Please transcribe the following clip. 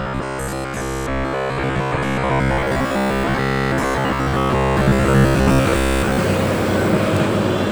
(no speech)